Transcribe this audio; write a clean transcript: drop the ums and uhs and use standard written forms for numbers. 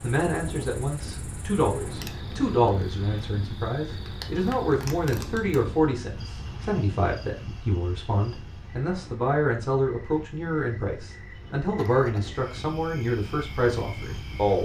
The man answers at once, $2. $2, you answer in surprise. It is not worth more than 30 or 40 cents. 75 then, he will respond. And thus the buyer and seller approach nearer in price, until the bargain is struck somewhere near the first price offered.